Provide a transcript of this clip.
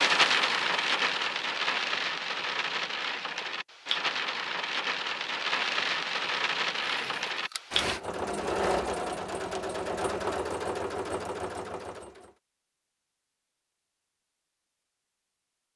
(no speech)